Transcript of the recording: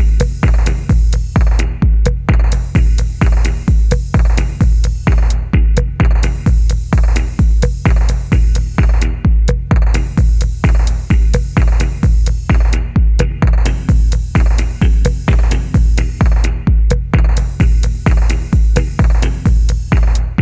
(no speech)